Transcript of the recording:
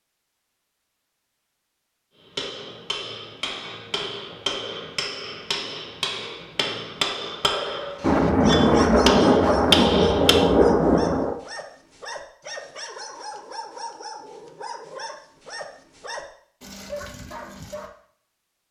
(no speech)